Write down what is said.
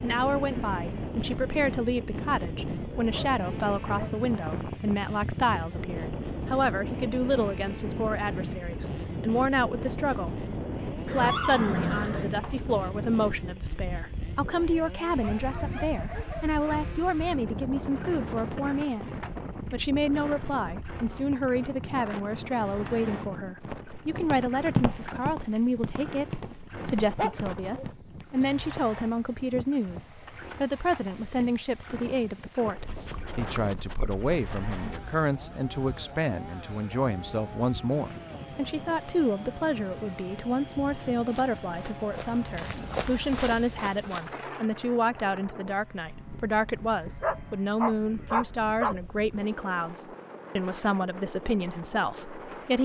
An hour went by, and she prepared to leave the cottage, when a shadow fell across the window, and Matlock Styles appeared. However, he could do little against his 4 adversaries, and, worn out with the struggle, collapsed suddenly on to the dusty floor with a motion of despair. "I'll come to your cabin and dress up there, and I will ask your mammy to give me some food for a poor man." But she made no reply, and soon hurried to the cabin where Estralla was waiting for her. "You can write a letter to Mrs. Carleton and we will take it," suggested Sylvia, and then she told him Uncle Peter's news, that the President was sending ships to the aid of the fort. He tried to put away from him the currents and to expand and to enjoy himself once more. And she thought, too, of the pleasure it would be to once more sail the Butterfly to Fort Sumter. Lucian put on his hat at once, and the two walked out into the dark night, for dark it was, with no moon, few stars, and a great many clouds. Lucian was somewhat of this opinion himself.